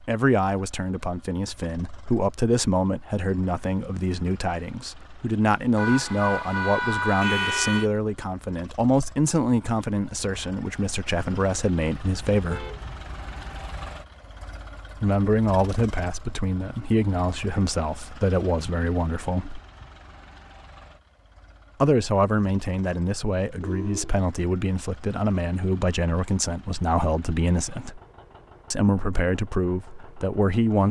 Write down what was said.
Every eye was turned upon Phineas Finn, who up to this moment had heard nothing of these new tidings, who did not in the least know on what was grounded the singularly confident, almost insolently confident assertion which Mr. Chaffanbrass had made in his favor. Remembering all that had passed between them, he acknowledged to himself that it was very wonderful. Others, however, maintained that in this way a grievous penalty would be inflicted on a man who, by general consent, was now held to be innocent, and were prepared to prove that were he once